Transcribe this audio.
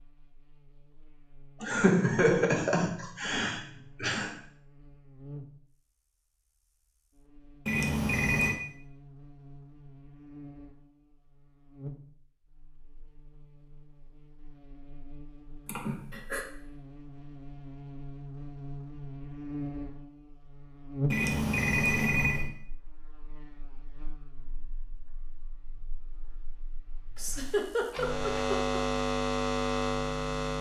(no speech)